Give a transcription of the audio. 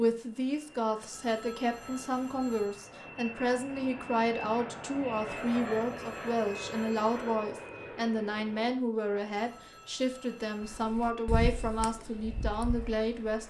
With these Goths had the captain some converse, and presently he cried out 2 or 3 words of Welsh in a loud voice, and the 9 men who were ahead shifted them somewhat away from us to lead down the glade west